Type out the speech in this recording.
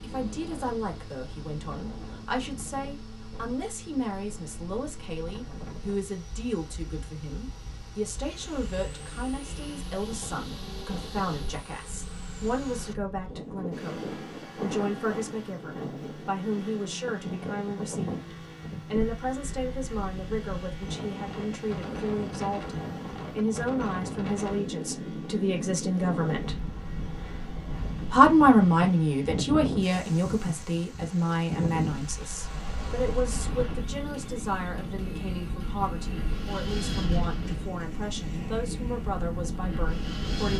If I did as I like, though, he went on, I should say, unless he marries Miss Lois Cayley, who is a deal too good for him, the estate shall revert to Kynaston's eldest son, confounded jackass. One was to go back to Glencoe and join Fergus McEvern, by whom he was sure to be kindly received, and in the present state of his mind the rigour with which he had been treated fully absolved him, in his own eyes, from his allegiance to the existing government. Pardon my reminding you that you are here in your capacity as my amanuensis. But it was with the generous desire of vindicating from poverty, or at least from want before an impression, those whom her brother was by birth, according